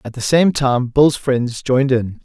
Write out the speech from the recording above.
At the same time, Bill's friends joined in.